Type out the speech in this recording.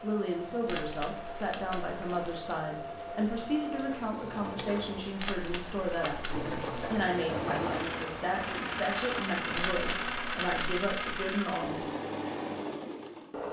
Lillian sobered herself, sat down by her mother's side, and proceeded to recount the conversation she had heard in the store that afternoon. And I made up my mind that that would fetch it and nothing would, and I'd give up for good and all.